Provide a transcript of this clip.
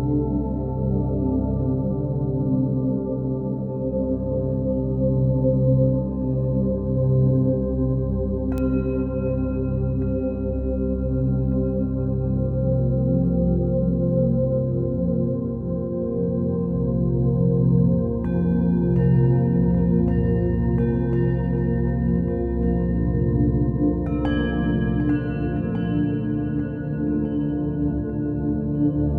(no speech)